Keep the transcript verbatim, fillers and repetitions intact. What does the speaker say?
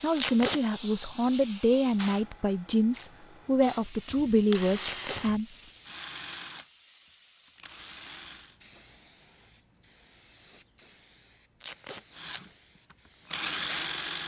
Now the cemetery was haunted day and night by jinns who were of the true believers, and